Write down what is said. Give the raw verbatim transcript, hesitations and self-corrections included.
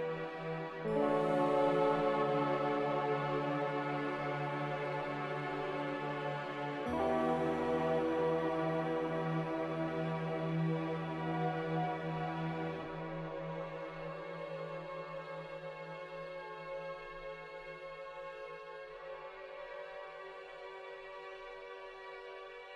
(no speech)